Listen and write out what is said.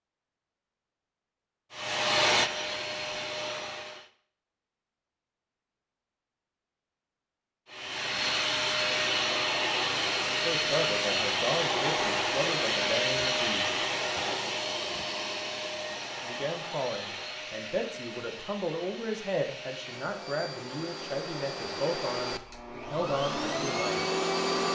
Began falling, and Betsy would have tumbled over his head had she not grabbed the mule's shaggy neck with both arms and held on for dear life.